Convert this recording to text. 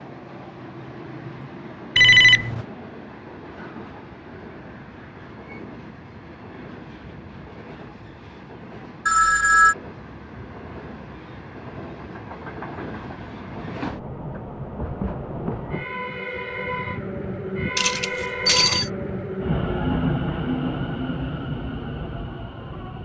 (no speech)